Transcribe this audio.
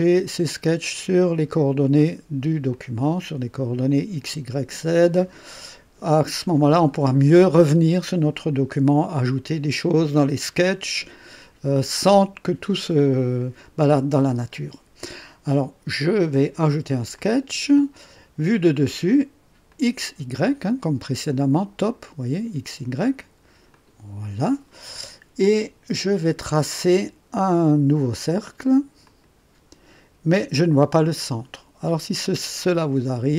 Et ces sketchs sur les coordonnées du document, sur les coordonnées x, y, z. À ce moment-là, on pourra mieux revenir sur notre document, ajouter des choses dans les sketchs, sans que tout se balade dans la nature. Alors, je vais ajouter un sketch, vu de dessus, x, y, hein, comme précédemment, top, vous voyez, x, y, voilà. Et je vais tracer un nouveau cercle, mais je ne vois pas le centre. Alors si cela vous arrive,